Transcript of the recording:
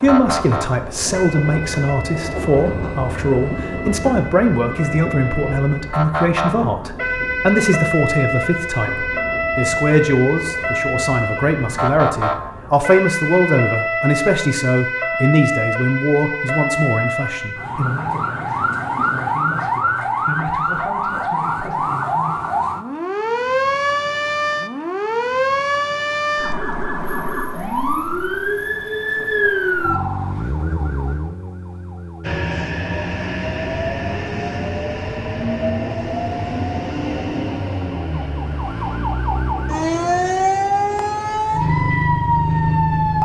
Pure muscular type seldom makes an artist, for, after all, inspired brain work is the other important element in the creation of art. And this is the forte of the fifth type. His square jaws, the sure sign of a great muscularity, are famous the world over, and especially so in these days when war is once more in fashion.